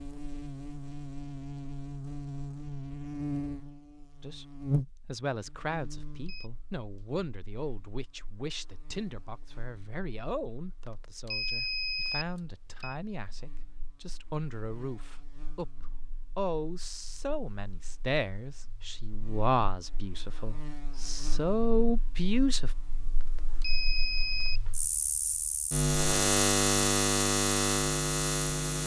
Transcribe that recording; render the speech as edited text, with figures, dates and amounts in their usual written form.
As well as crowds of people. No wonder the old witch wished the tinderbox for her very own, thought the soldier. He found a tiny attic just under a roof, up oh so many stairs. She was beautiful, so beautiful.